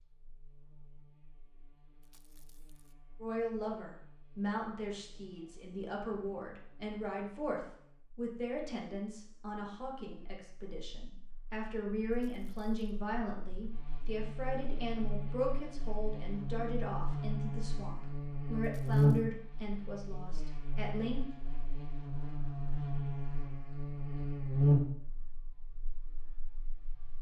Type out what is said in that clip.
Royal lover, mount their steeds in the upper ward and ride forth with their attendants on a hawking expedition. After rearing and plunging violently, the affrighted animal broke its hold and darted off into the swamp, where it floundered and was lost. At length,